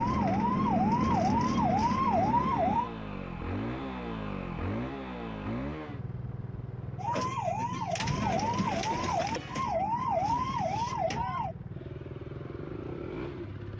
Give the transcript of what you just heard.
(no speech)